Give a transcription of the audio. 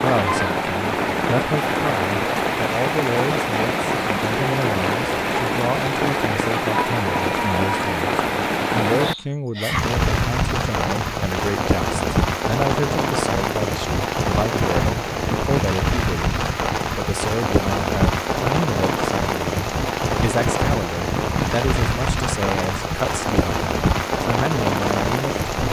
Left-click try for all the words, notes, and building lines to draw into the pencil rectangles in those words. And where the king would let go of the handsome gentleman and a great jest. Then I visited the sword by the sheep, by the barrel, and pulled at it eagerly. But the sword did not have any of it decidedly. Is Excalibur, that is as much to say as cut steel. For many a man